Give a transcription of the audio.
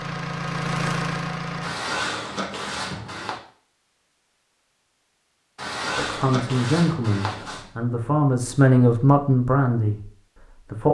Hunting gentleman, and the farmer's smelling of mutton brandy. The fox